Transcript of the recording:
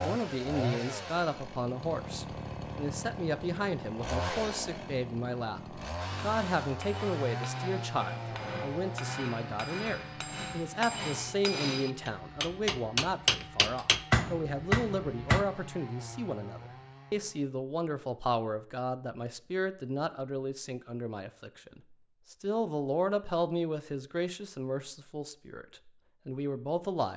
One of the Indians got up upon a horse, and set me up behind him with my poor sick babe in my lap. God having taken away this dear child, I went to see my daughter Mary. It was at this same Indian town, at a wigwam not very far off, though we had little liberty or opportunity to see one another. I see the wonderful power of God, that my spirit did not utterly sink under my affliction. Still the Lord upheld me with his gracious and merciful spirit, and we were both alive